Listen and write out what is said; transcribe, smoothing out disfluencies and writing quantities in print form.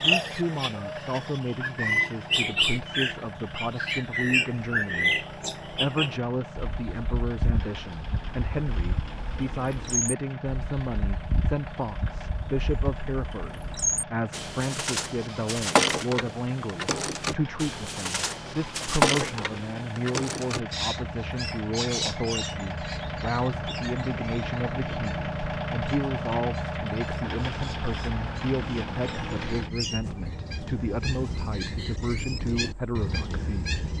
These two monarchs also made advances to the princes of the Protestant League in Germany, ever jealous of the emperor's ambition, and Henry, besides remitting them some money, sent Fox, Bishop of Hereford, as Francis did Bellay, Lord of Langley, to treat with them. This promotion of a man merely for his opposition to royal authority roused the indignation of the king, and he resolved to make the innocent person feel the effects of his resentment to the utmost height his aversion to heterodoxy.